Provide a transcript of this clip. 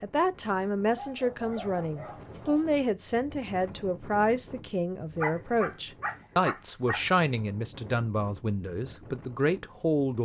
At that time a messenger comes running, whom they had sent ahead to apprise the king of their approach. Lights were shining in Mr. Dunbar's windows, but the great hall door